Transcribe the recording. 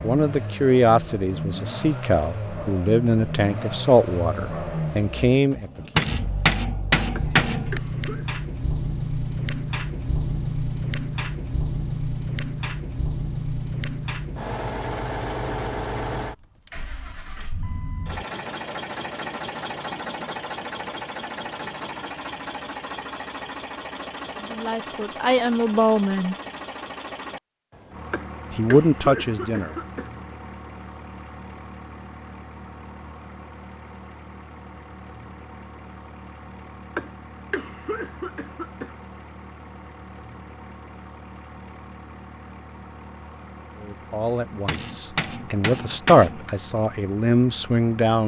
One of the curiosities was a sea cow who lived in a tank of salt water and came at the Lightfoot, I am a bowman. He wouldn't touch his dinner. All at once, and with a start I saw a limb swing down